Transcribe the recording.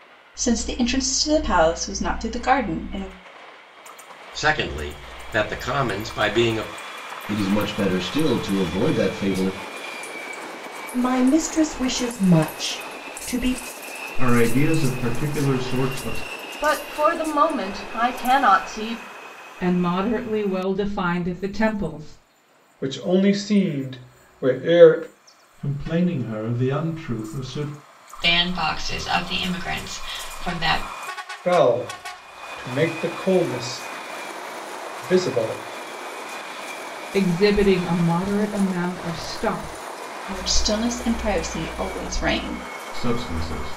since the entrance to the palace was not through the garden. Secondly, that the commons, by being a... It is much better still to avoid that fatal... My mistress wishes much to be... Our ideas of particular sorts of... But for the moment, I cannot see... And moderately well defined as the temples, which only seemed where complaining her of the untruth of certain bandboxes of the immigrants from that fell to make the coldness visible, exhibiting a moderate amount of stuff, in which stillness and privacy always reign. Substances